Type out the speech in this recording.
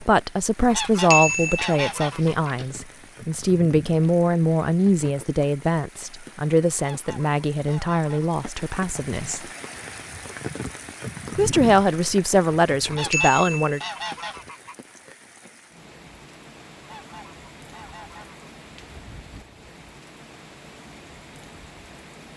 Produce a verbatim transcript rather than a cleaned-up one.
But a suppressed resolve will betray itself in the eyes, and Stephen became more and more uneasy as the day advanced, under the sense that Maggie had entirely lost her passiveness. Mister Hale had received several letters from Mister Bell and wondered...